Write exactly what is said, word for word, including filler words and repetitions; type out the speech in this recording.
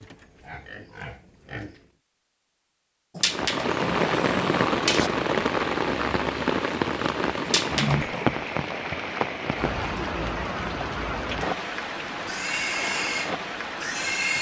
(no speech)